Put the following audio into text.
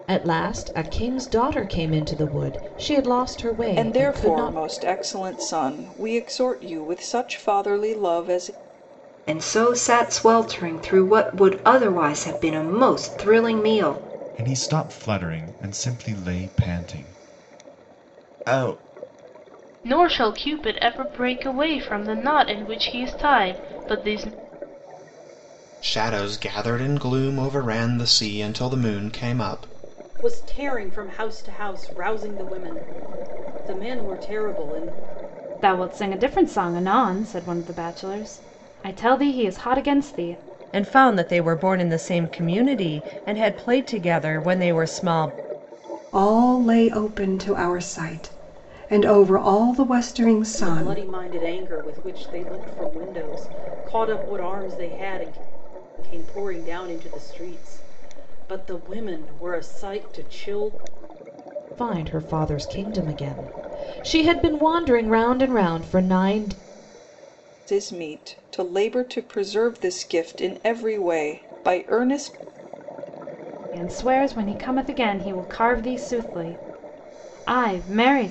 At last a king's daughter came into the wood. She had lost her way, and therefore, most excellent son, we exhort you with such fatherly love as... And so sat sweltering through what would otherwise have been a most thrilling meal. And he stopped fluttering and simply lay panting. Oh! Nor shall Cupid ever break away from the knot in which he is tied, but these... Shadows gathered and gloom overran the sea until the moon came up. Was tearing from house to house, rousing the women. The men were terrible and... Thou wilt sing a different song anon, said one of the bachelors. I tell thee he is hot against thee. And found that they were born in the same community, and had played together when they were small. All lay open to our sight, and over all the westering sun... The bloody-minded anger with which they looked from windows, caught up what arms they had and came pouring down into the streets. But the women were a sight to chill... Find her father's kingdom again. She had been wandering round and round for 9 days. Is meet to labor to preserve this gift in every way, by earnest... And swears when he cometh again he will carve thee soothly. Ay, marry